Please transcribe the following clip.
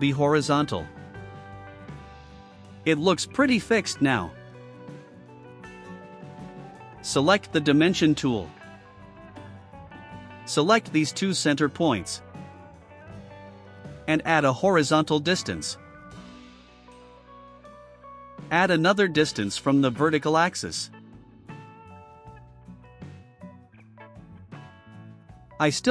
Be horizontal. It looks pretty fixed now. Select the Dimension tool. Select these two center points and add a horizontal distance. Add another distance from the vertical axis. I still